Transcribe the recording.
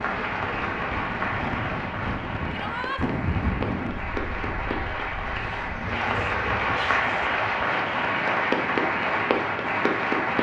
(no speech)